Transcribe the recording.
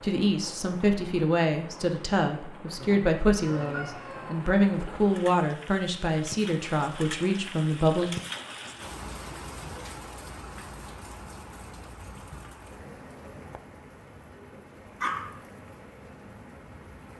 To the east, some 50 feet away, stood a tub, obscured by pussy willows, and brimming with cool water furnished by a cedar trough which reached from the bubbling...